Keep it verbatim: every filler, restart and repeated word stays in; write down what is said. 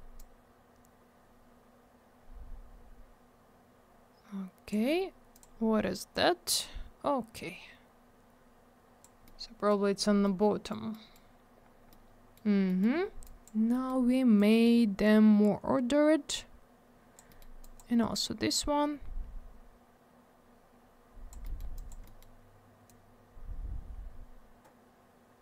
Okay, what is that? Okay. So probably it's on the bottom. Mm-hmm. Now we made them more ordered. And also this one.